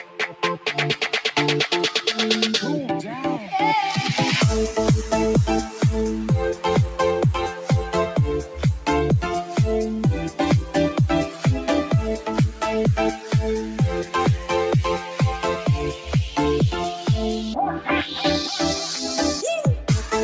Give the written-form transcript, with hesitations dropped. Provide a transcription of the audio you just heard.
(no speech)